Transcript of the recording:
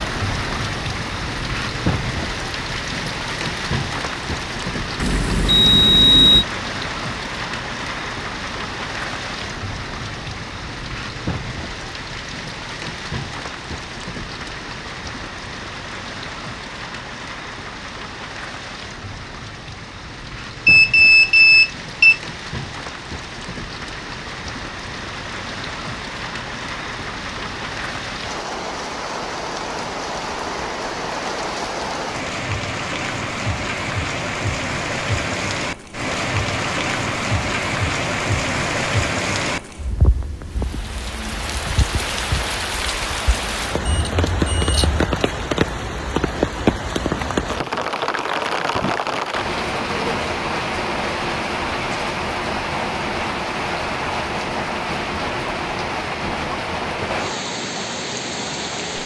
(no speech)